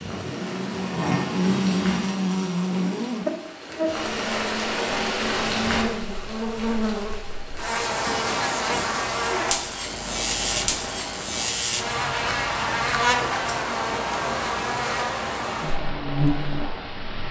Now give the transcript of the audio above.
(no speech)